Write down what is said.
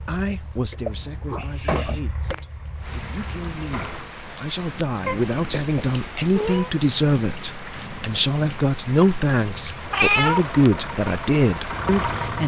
I was their sacrificing priest. If you kill me, I shall die without having done anything to deserve it, and shall have got no thanks for all the good that I did. And